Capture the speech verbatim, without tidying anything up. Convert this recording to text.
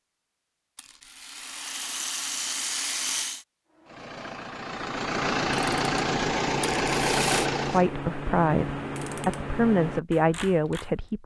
Quite of pride at the permanence of the idea which had heaped